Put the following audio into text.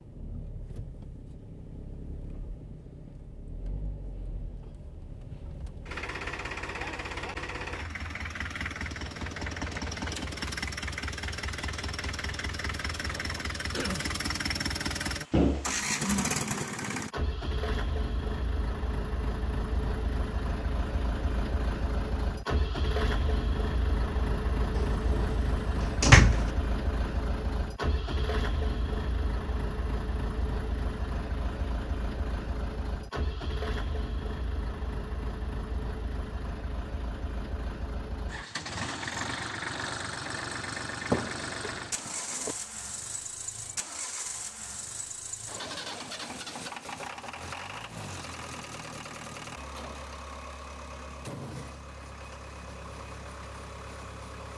(no speech)